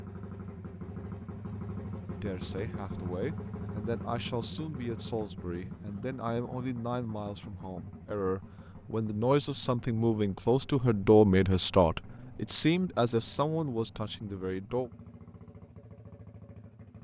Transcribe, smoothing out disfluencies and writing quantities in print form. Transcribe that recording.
dare say half the way, and then I shall soon be at Salisbury, and then I am only 9 miles from home. Error. When the noise of something moving close to her door made her start. It seemed as if someone was touching the very door.